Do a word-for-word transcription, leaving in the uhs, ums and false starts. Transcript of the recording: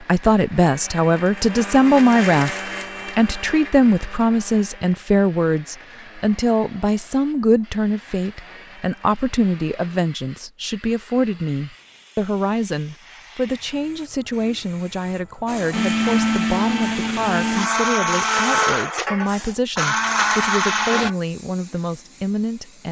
I thought it best, however, to dissemble my wrath, and to treat them with promises and fair words, until, by some good turn of fate, an opportunity of vengeance should be afforded me. The horizon, for the change of situation which I had acquired had forced the bottom of the car considerably outwards from my position, which was accordingly one of the most imminent and